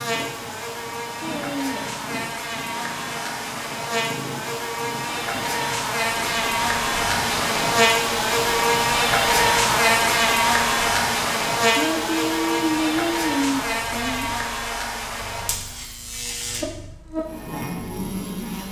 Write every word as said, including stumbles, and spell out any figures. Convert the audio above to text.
(no speech)